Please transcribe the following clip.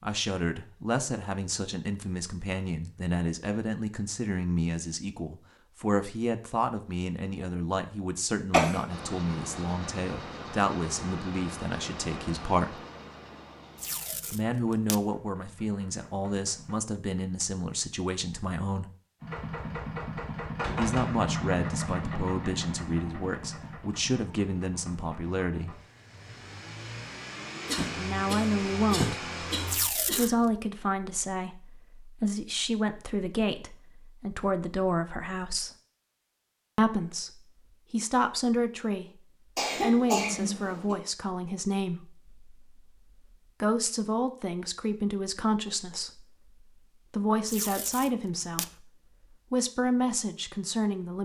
I shuddered, less at having such an infamous companion than at his evidently considering me as his equal, for if he had thought of me in any other light he would certainly not have told me this long tale, doubtless in the belief that I should take his part. The man who would know what were my feelings at all this must have been in a similar situation to my own. He's not much read despite the prohibition to read his works, which should have given them some popularity. Now I know you won't. Was all he could find to say, as she went through the gate and toward the door of her house. Happens. He stops under a tree and waits as for a voice calling his name. Ghosts of old things creep into his consciousness. The voices outside of himself whisper a message concerning the